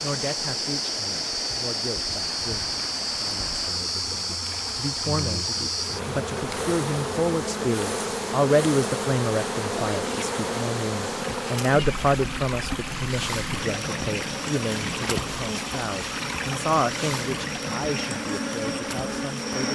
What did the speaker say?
nor death hath reached me. What guilt hath been? To be tormented, but to procure him full experience. Already was the flame erecting quiet to speak no more, and now departed from us with the permission of the gentle poet. He remained to get his own proud, and saw a thing which I should be afraid without some further